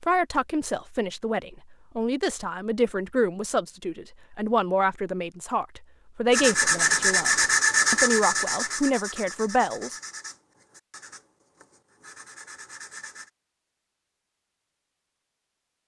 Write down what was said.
Friar Tuck himself finished the wedding, only this time a different groom was substituted, and one more after the maiden's heart, for they gave him the man she loved. Anthony Rockwell, who never cared for bells,